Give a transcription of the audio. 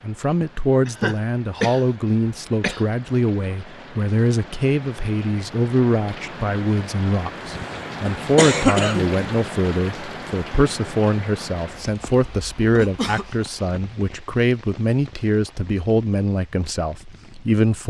and from it towards the land a hollow glen slopes gradually away, where there is a cave of Hades overarched by woods and rocks. And for a time they went no further, for Persephone herself sent forth the spirit of Actor's son, which craved with many tears to behold men like himself, even